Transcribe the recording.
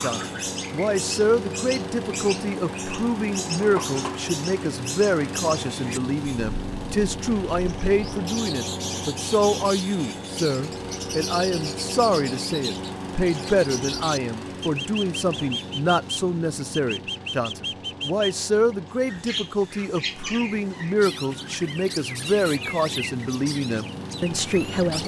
Why, sir, the great difficulty of proving miracles should make us very cautious in believing them. 'Tis true I am paid for doing it, but so are you, sir, and I am sorry to say it, paid better than I am for doing something not so necessary, Johnson. Why, sir, the great difficulty of proving miracles should make us very cautious in believing them. Street, however,